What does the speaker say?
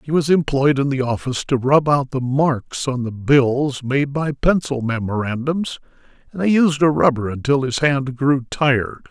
He was employed in the office to rub out the marks on the bills made by pencil memorandums, and they used a rubber until his hand grew tired.